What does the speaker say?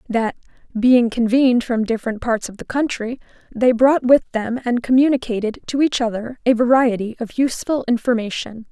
that, being convened from different parts of the country, they brought with them and communicated to each other a variety of useful information.